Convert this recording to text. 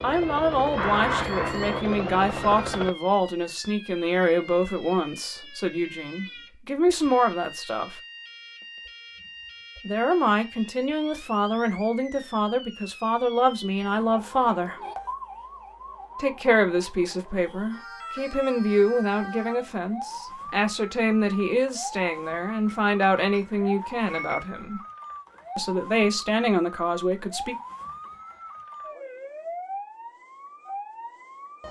I'm not at all obliged to it for making me Guy Fawkes in the vault and a sneak in the area both at once, said Eugene. Give me some more of that stuff. There am I, continuing with Father and holding to Father because Father loves me and I love Father. Take care of this piece of paper. Keep him in view without giving offense. Ascertain that he is staying there, and find out anything you can about him. So that they, standing on the causeway, could speak.